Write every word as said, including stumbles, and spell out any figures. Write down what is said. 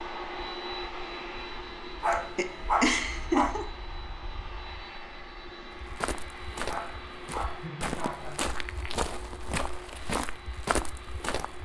(no speech)